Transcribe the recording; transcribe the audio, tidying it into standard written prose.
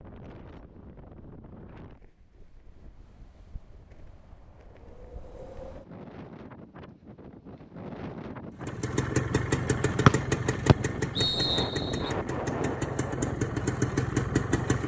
(no speech)